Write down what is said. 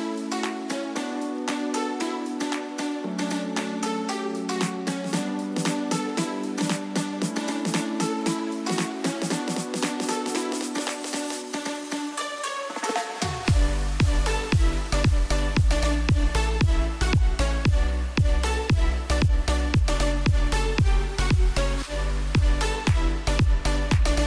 (no speech)